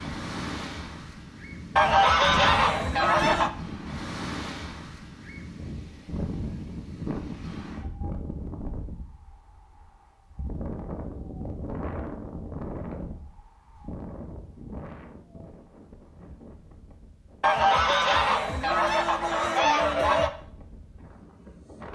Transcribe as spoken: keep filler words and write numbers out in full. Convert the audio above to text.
(no speech)